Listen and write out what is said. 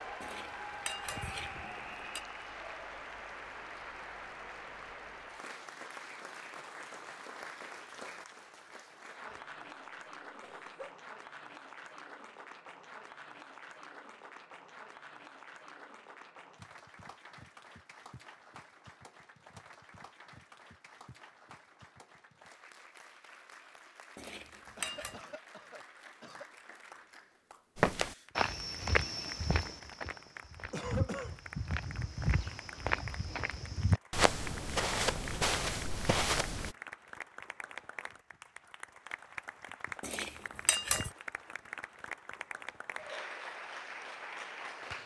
(no speech)